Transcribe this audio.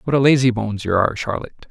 What a lazybones you are, Charlotte.